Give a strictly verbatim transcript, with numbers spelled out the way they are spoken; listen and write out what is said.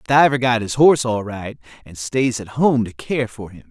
Thiver got his horse all right and stays at home to care for him.